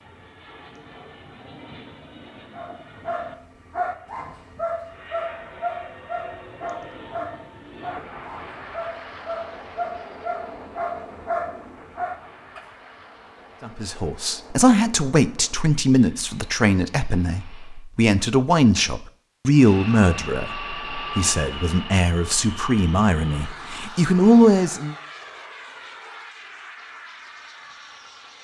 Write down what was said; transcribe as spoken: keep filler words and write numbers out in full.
Up his horse. As I had to wait twenty minutes for the train at Epinay, we entered a wine shop. "Real murderer," he said with an air of supreme irony. "You can always..."